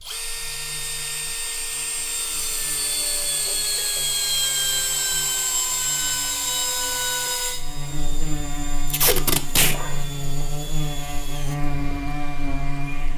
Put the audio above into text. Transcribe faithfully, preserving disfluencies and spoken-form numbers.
(no speech)